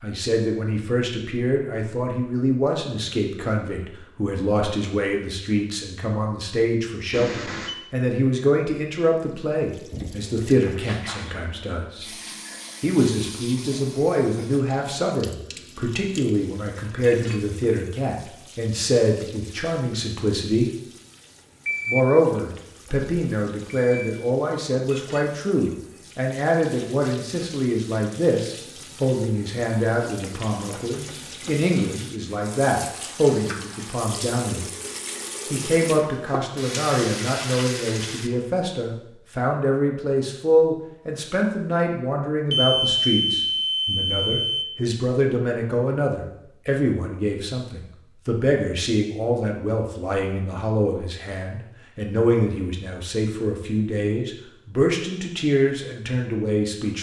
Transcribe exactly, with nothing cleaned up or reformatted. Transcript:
I said that when he first appeared, I thought he really was an escaped convict who had lost his way in the streets and come on the stage for shelter, and that he was going to interrupt the play, as the theater cat sometimes does. He was as pleased as a boy with a new half-suburb, particularly when I compared him to the theater cat, and said with charming simplicity, moreover, Peppino declared that all I said was quite true, and added that what in Sicily is like this, holding his hand out with the palm upwards, in England is like that, holding it with the palm downward. He came up to Castellinaria not knowing there was to be a festa, found every place full, and spent the night wandering about the streets. Another, his brother Domenico another. Everyone gave something. The beggar, seeing all that wealth lying in the hollow of his hand, and knowing that he was now safe for a few days, burst into tears and turned away speechless.